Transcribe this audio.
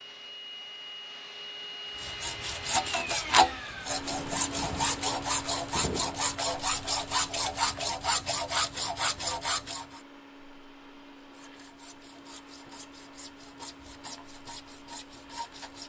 (no speech)